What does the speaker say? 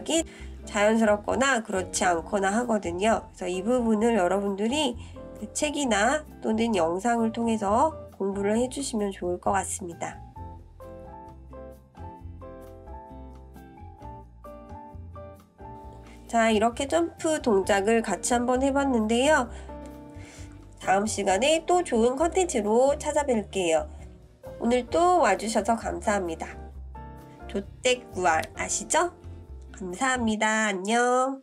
자연스럽거나 그렇지 않거나 하거든요. 그래서 이 부분을 여러분들이 책이나 또는 영상을 통해서 공부를 해주시면 좋을 것 같습니다. 자, 이렇게 점프 동작을 같이 한번 해봤는데요. 다음 시간에 또 좋은 컨텐츠로 찾아뵐게요. 오늘 또 와주셔서 감사합니다. 조떼꾸알 아시죠? 감사합니다. 안녕.